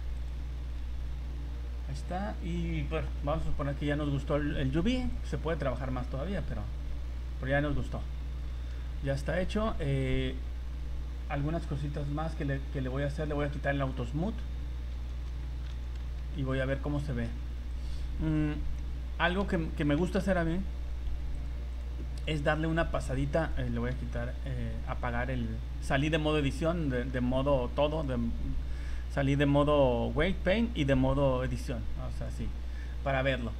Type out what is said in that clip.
Ahí está. Y bueno, vamos a suponer que ya nos gustó el UV. Se puede trabajar más todavía, pero ya nos gustó. Ya está hecho. Algunas cositas más que le voy a hacer. Le voy a quitar el auto smooth y voy a ver cómo se ve. Algo que me gusta hacer a mí es darle una pasadita. Le voy a quitar, apagar salir de modo edición, de modo todo, salir de modo weight paint y de modo edición, o sea, sí, para verlo.